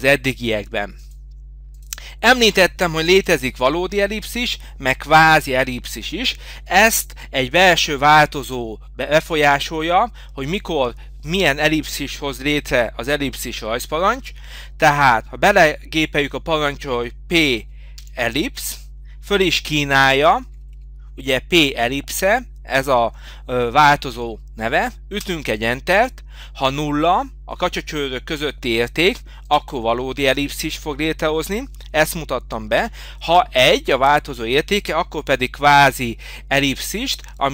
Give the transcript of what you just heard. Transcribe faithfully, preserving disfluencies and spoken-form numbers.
az eddigiekben. Említettem, hogy létezik valódi ellipszis, meg kvázi ellipszis is. Ezt egy belső változó befolyásolja, hogy mikor milyen ellipszis hoz létre az ellipszis rajzparancs. Tehát, ha belegépeljük a parancsot, hogy P ellipsz, föl is kínálja, ugye P ellipsze, ez a ö, változó neve, ütünk egy entert, ha nulla a kacsacsőrök közötti érték, akkor valódi ellipszis fog létrehozni, ezt mutattam be, ha egy a változó értéke, akkor pedig kvázi ellipszist, ami